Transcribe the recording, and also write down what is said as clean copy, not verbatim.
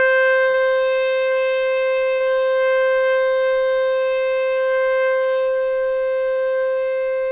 (no speech)